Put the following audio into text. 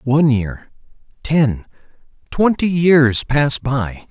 1 year, 10, 20 years pass by.